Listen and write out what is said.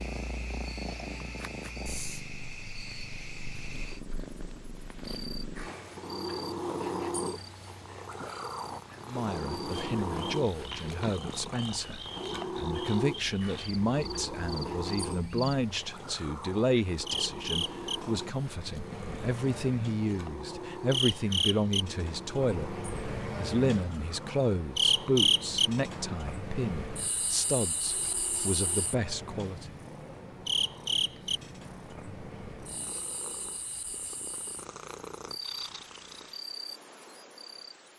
Admirer of Henry George and Herbert Spencer, and the conviction that he might and was even obliged to delay his decision was comforting. Everything he used, everything belonging to his toilet, his linen, his clothes, boots, necktie, pin, studs, was of the best quality.